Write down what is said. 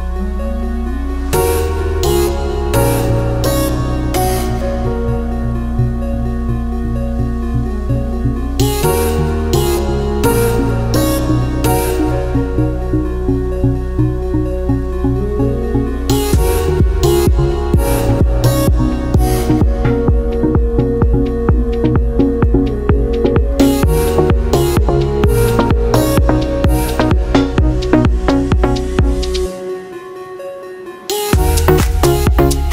(no speech)